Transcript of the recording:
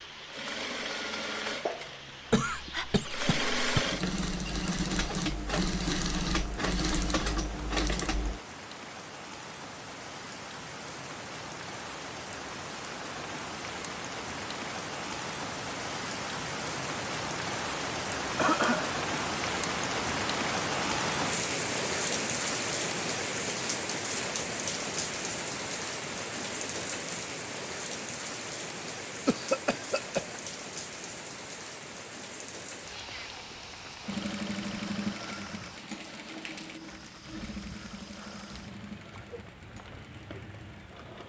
(no speech)